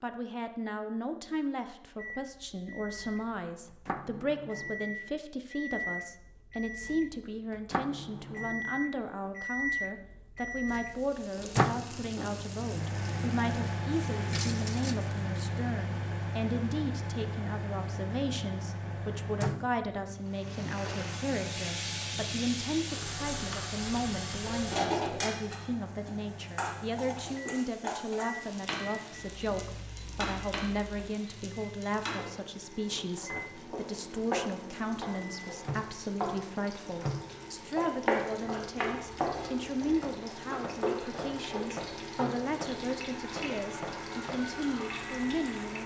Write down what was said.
But we had now no time left for question or surmise. The brig was within 50 feet of us, and it seemed to be her intention to run under our counter, that we might board her without putting out a boat. We might have easily seen the name upon her stern, and indeed taken other observations, which would have guided us in making out her character, but the intense excitement of the moment blinded us to everything of that nature. The other two endeavoured to laugh at my bluff as a joke, but I hope never again to behold laughter of such a species. The distortion of countenance was absolutely frightful. Extravagant ornaments, intermingled with howls and imprecations, for the latter burst into tears, and continued for many minutes